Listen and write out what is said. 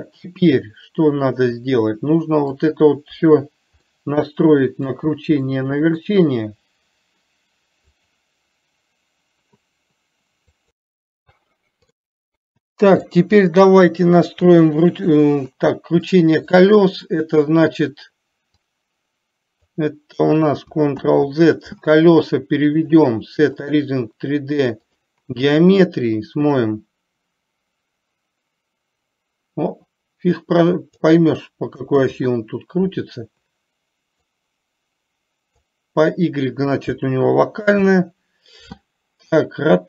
Теперь что надо сделать? Нужно вот это вот все настроить на кручение, на вертение. Так, теперь давайте настроим кручение колес. Это значит, это у нас Ctrl-Z. Колеса переведем с Set Origin 3D геометрии, смоем. О, фиг поймешь, по какой оси он тут крутится. По Y, значит, у него локальная. Так,